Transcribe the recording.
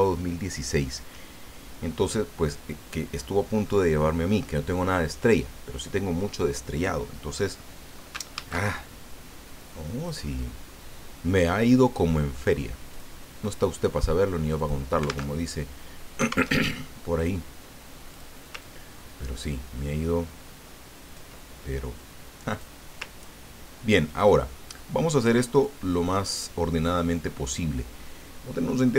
2016. Entonces, pues, que estuvo a punto de llevarme a mí, que no tengo nada de estrella, pero sí tengo mucho de estrellado. Entonces, no, sí, me ha ido como en feria. No está usted para saberlo, ni yo para contarlo, como dice por ahí. Pero sí, me ha ido, pero... Bien, ahora, vamos a hacer esto lo más ordenadamente posible. No tenemos